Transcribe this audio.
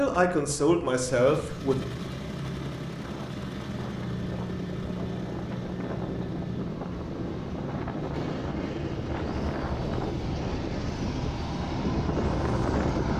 I consoled myself with